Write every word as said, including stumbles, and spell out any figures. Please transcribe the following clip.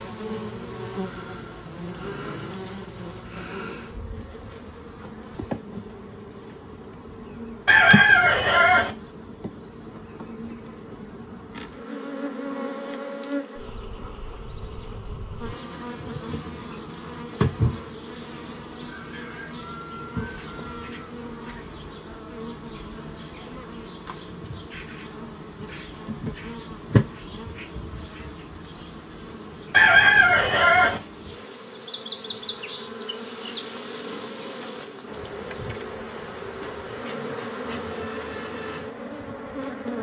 (no speech)